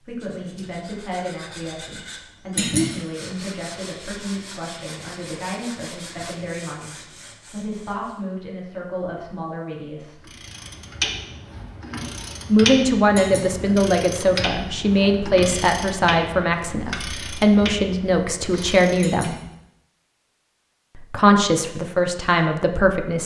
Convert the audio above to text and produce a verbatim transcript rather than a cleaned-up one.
Frequently, he bent his head in acquiescence, and occasionally interjected a pertinent question under the guidance of his secondary mind. But his thoughts moved in a circle of smaller radius. Moving to one end of the spindle-legged sofa, she made place at her side for Maxina, and motioned Noakes to a chair near them. Conscious for the first time of the perfectness